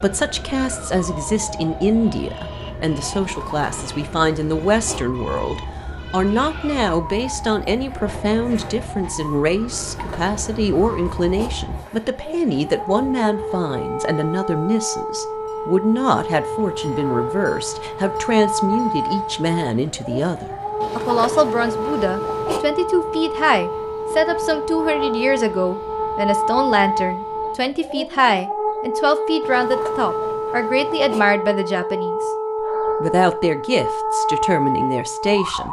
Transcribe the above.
But such castes as exist in India and the social classes we find in the Western world are not now based on any profound difference in race, capacity, or inclination. But the penny that one man finds and another misses would not, had fortune been reversed, have transmuted each man into the other. A colossal bronze Buddha, 22 feet high, set up some 200 years ago, and a stone lantern, 20 feet high and 12 feet round at the top, are greatly admired by the Japanese. Without their gifts determining their station,